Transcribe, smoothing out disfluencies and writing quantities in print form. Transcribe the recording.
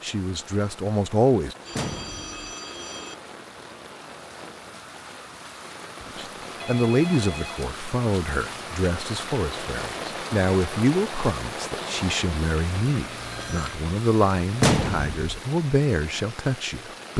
She was dressed almost always. And the ladies of the court followed her, dressed as forest fairies. Now, if you will promise that she shall marry me, not one of the lions, tigers, or bears shall touch you.